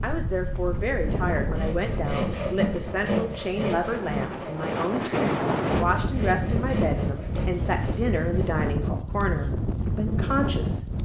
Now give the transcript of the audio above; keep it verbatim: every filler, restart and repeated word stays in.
I was therefore very tired when I went down, lit the central chain lever lamp in my own trim, washed and dressed in my bedroom, and sat to dinner in the dining hall corner, unconscious.